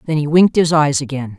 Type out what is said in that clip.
Then he winked his eyes again.